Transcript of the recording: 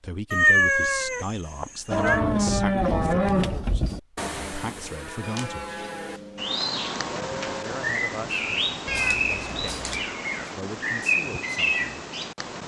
though he can go with his skylarks that are like a sackcloth for pillows, packthread for garters. They're ahead of us. Let's pick. Where would conceal something.